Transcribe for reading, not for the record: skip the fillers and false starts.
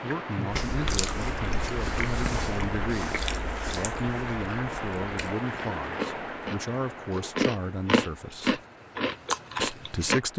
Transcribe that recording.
Working off an envelope at a temperature of 340 degrees. Walk nearly the iron floor with wooden clogs, which are of course charred on the surface, to 6